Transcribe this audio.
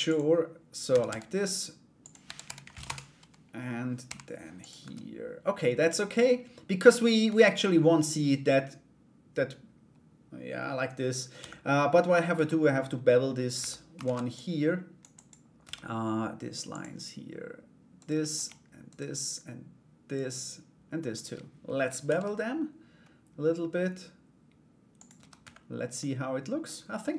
Sure, so like this. And then here. Okay, that's okay. Because we actually won't see that yeah, like this. But what I have to do, I have to bevel this one here. These lines here. This and this and this and this too. Let's bevel them a little bit. Let's see how it looks. I think